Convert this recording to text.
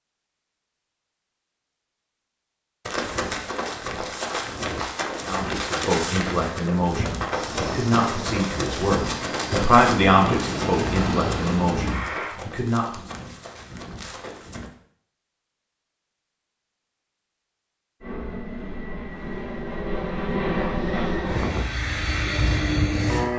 Both intellect and emotion could not proceed to its work. Deprived of the objects of both intellect and emotion, it could not proceed.